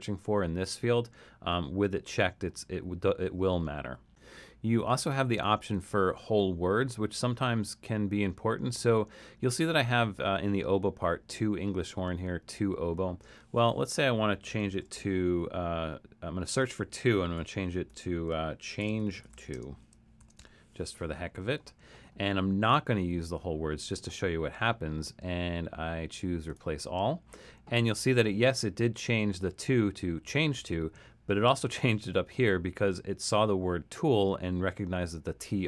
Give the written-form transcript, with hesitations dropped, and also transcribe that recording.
searching for in this field, with it checked, it will matter. You also have the option for whole words, which sometimes can be important. So you'll see that I have in the oboe part 2 English horn here, 2 oboe. Well, let's say I want to change it to, I'm going to search for 2, and I'm going to change it to change 2, just for the heck of it. And I'm not going to use the whole words, just to show you what happens. And I choose replace all. And you'll see that it did change the 2 to change 2, but it also changed it up here because it saw the word tool and recognized that the T